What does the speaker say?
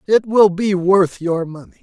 It will be worth your money.